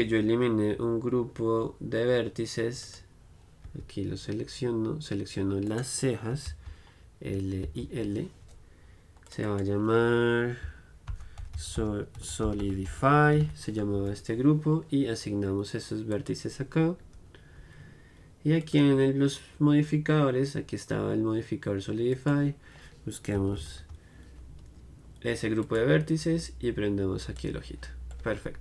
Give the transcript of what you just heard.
yo elimine un grupo de vértices, aquí lo selecciono las cejas, L y L, se va a llamar Solidify, se llamaba este grupo, y asignamos esos vértices acá. Y aquí en los modificadores, aquí estaba el modificador Solidify, busquemos ese grupo de vértices y prendemos aquí el ojito. Perfecto.